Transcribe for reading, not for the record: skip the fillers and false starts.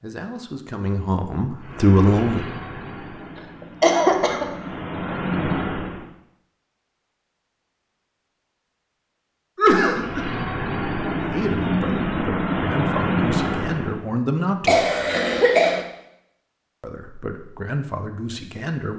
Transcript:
As Alice was coming home through a lonely... Grandfather Goosey Gander warned them not to. But Grandfather Goosey Gander